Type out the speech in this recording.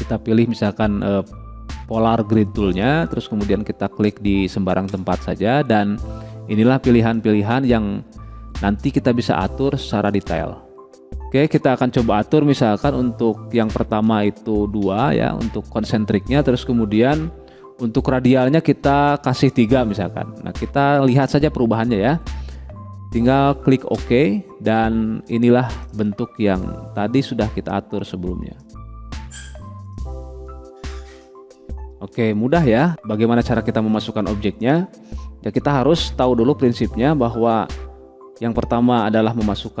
kita pilih misalkan Polar Grid toolnya, terus kemudian kita klik di sembarang tempat saja, dan inilah pilihan-pilihan yang nanti kita bisa atur secara detail. Oke, kita akan coba atur misalkan untuk yang pertama itu 2 ya, untuk konsentriknya, terus kemudian untuk radialnya kita kasih 3 misalkan. Nah, kita lihat saja perubahannya ya. Tinggal klik OK, dan inilah bentuk yang tadi sudah kita atur sebelumnya. Oke, mudah ya. Bagaimana cara kita memasukkan objeknya? Ya, kita harus tahu dulu prinsipnya, bahwa yang pertama adalah memasukkan